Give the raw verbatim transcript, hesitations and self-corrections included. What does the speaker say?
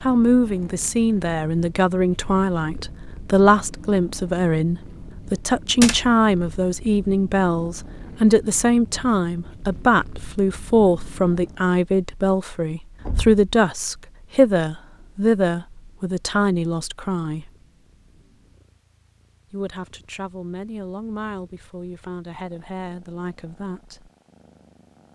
How moving the scene there in the gathering twilight, the last glimpse of Erin, the touching chime of those evening bells, and at the same time a bat flew forth from the ivied belfry, through the dusk, hither, thither, with a tiny lost cry. You would have to travel many a long mile before you found a head of hair the like of that.